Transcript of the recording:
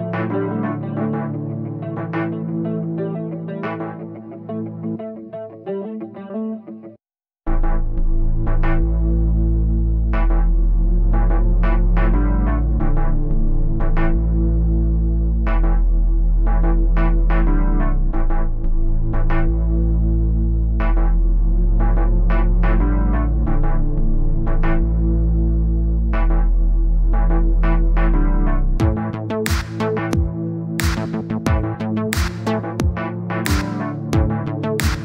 (no speech)